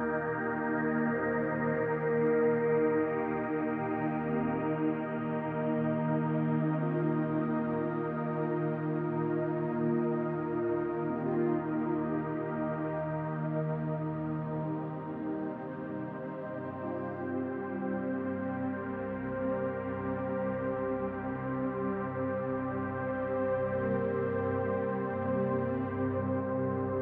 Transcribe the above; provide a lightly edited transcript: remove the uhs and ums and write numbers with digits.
(no speech)